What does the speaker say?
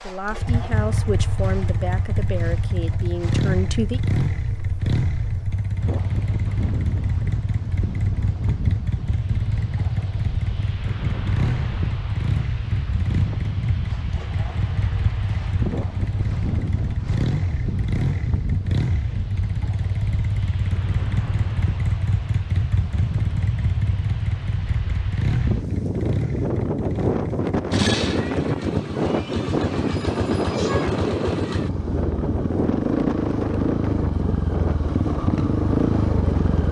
The lofty house which formed the back of the barricade being turned to the